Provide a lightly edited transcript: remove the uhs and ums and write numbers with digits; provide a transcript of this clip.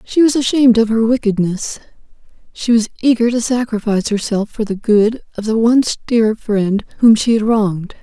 She was ashamed of her wickedness. She was eager to sacrifice herself for the good of the once dear friend whom she had wronged.